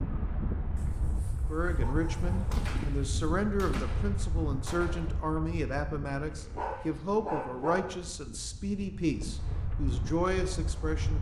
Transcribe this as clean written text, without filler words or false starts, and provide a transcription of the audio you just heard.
and Richmond, and the surrender of the principal insurgent army at Appomattox give hope of a righteous and speedy peace, whose joyous expression